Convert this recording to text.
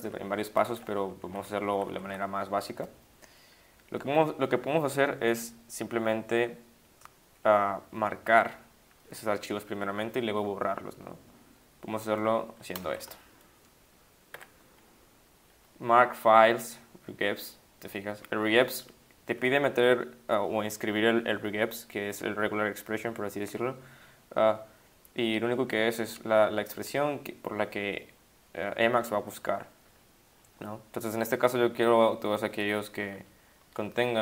en varios pasos, pero vamos a hacerlo de la manera más básica. Lo que podemos hacer es simplemente marcar esos archivos primeramente y luego borrarlos, ¿no? Podemos hacerlo haciendo esto. Mark files, regex, ¿te fijas? El regex te pide meter o inscribir el regex, que es el regular expression, por así decirlo. Y lo único que es la expresión por la que Emacs va a buscar, ¿no? Entonces en este caso yo quiero todos aquellos que contengan